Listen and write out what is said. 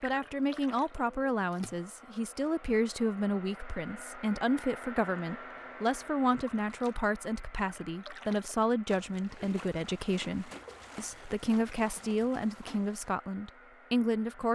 But after making all proper allowances, he still appears to have been a weak prince, and unfit for government, less for want of natural parts and capacity than of solid judgment and a good education. The King of Castile and the King of Scotland. England, of course,